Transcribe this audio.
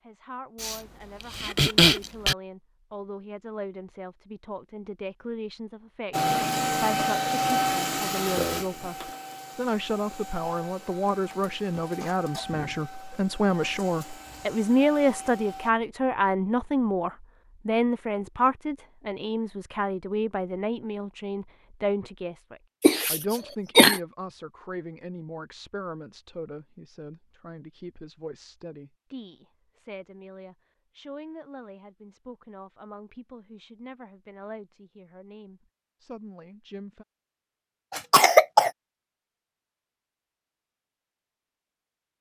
His heart was and ever had been true to Lillian, although he had allowed himself to be talked into declarations of affection by such a creature as Amelia Roper. Then I shut off the power and let the waters rush in over the Atom Smasher, and swam ashore. It was merely a study of character and nothing more. Then the friends parted, and Ames was carried away by the night mail train down to Guestwick. I don't think any of us are craving any more experiments, Tota, he said, trying to keep his voice steady. D, said Amelia, showing that Lily had been spoken of among people who should never have been allowed to hear her name. Suddenly, Jim found...